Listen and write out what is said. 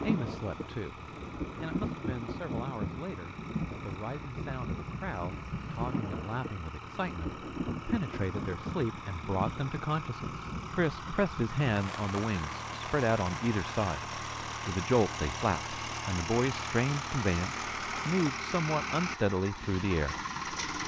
Amos slept too, and it must have been several hours later that the rising sound of the crowd, talking and laughing with excitement, penetrated their sleep and brought them to consciousness. Chris pressed his hand on the wings, spread out on either side. With a jolt they flapped, and the boy's strange conveyance moved somewhat unsteadily through the air.